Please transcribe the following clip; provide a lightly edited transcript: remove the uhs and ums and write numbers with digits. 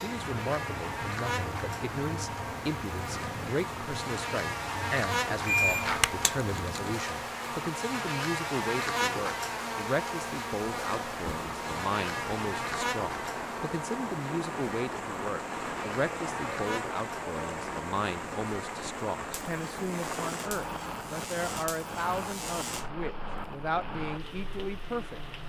He is remarkable for nothing but ignorance, impudence, great personal strength, and, as we call, determined resolution. But consider the musical weight of the work, the recklessly bold outpourings of a mind almost distraught. But consider the musical weight of the work, the recklessly bold outpourings of a mind almost distraught. Can assume upon earth that there are 1,000 others which, without being equally perfect,